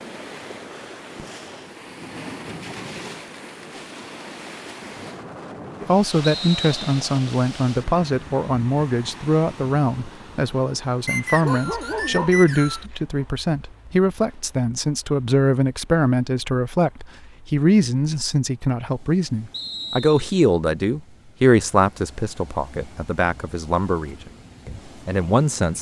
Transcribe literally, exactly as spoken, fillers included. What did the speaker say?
Also, that interest on sums lent on deposit or on mortgage throughout the realm, as well as house and farm rents, shall be reduced to three percent. He reflects then, since to observe and experiment is to reflect. He reasons, since he cannot help reasoning. I go healed, I do. Here he slapped his pistol pocket at the back of his lumbar region. And in one sense,